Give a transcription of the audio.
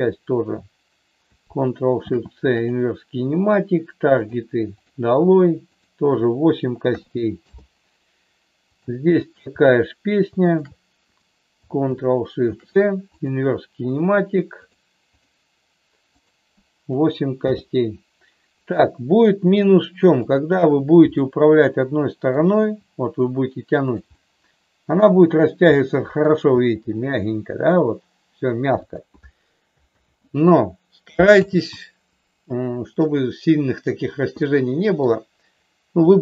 Часть тоже Ctrl-Shift-C, инверс кинематик, таргеты долой, тоже 8 костей. Здесь такая же песня, Ctrl-Shift-C, инверс кинематик, 8 костей. Так, будет минус в чем? Когда вы будете управлять одной стороной, вот вы будете тянуть, она будет растягиваться хорошо, видите, мягенько, да, вот, все мягко. Но старайтесь, чтобы сильных таких растяжений не было. Ну, вы